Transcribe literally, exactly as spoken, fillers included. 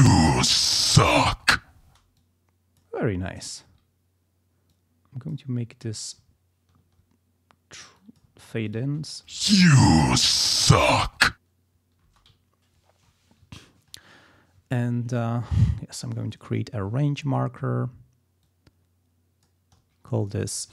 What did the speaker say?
You suck. Very nice. I'm going to make this fade ins. You suck. And uh, yes, I'm going to create a range marker. Call this